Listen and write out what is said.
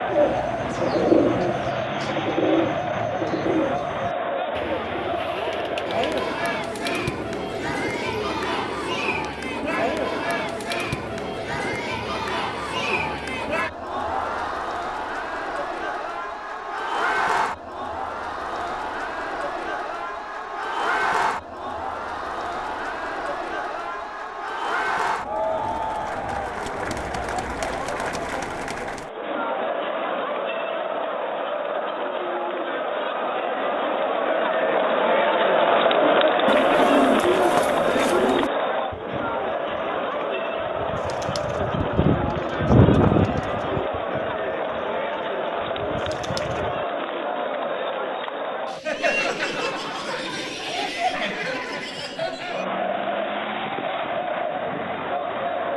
(no speech)